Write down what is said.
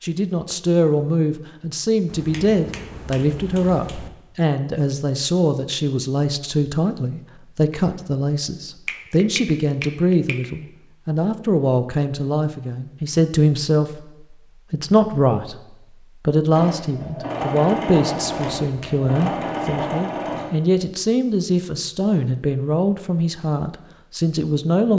She did not stir or move, and seemed to be dead. They lifted her up, and as they saw that she was laced too tightly, they cut the laces. Then she began to breathe a little, and after a while came to life again. He said to himself, "It's not right." But at last he went. "The wild beasts will soon kill her," thought he, and yet it seemed as if a stone had been rolled from his heart, since it was no longer